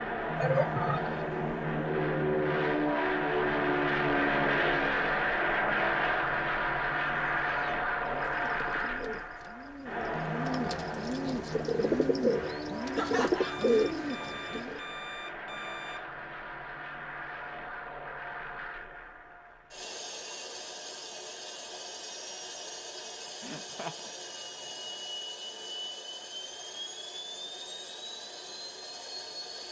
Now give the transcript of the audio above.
(no speech)